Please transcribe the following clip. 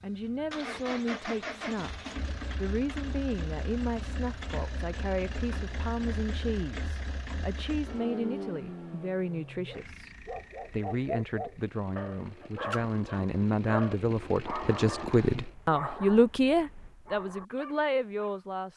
And you never saw me take snuff, the reason being that in my snuff box I carry a piece of Parmesan cheese, a cheese made in Italy, very nutritious. They re-entered the drawing room, which Valentine and Madame de Villefort had just quitted. Oh, you look here? That was a good lay of yours last